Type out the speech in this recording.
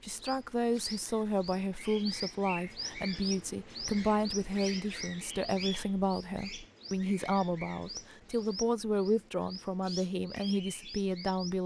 She struck those who saw her by her fullness of life and beauty, combined with her indifference to everything about her, swinging his arm about, till the boards were withdrawn from under him and he disappeared down below.